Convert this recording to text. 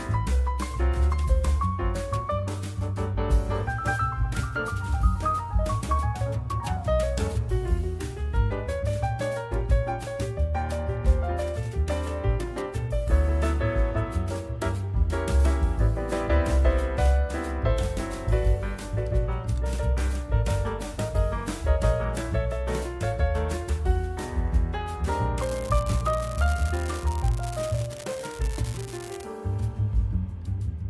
(no speech)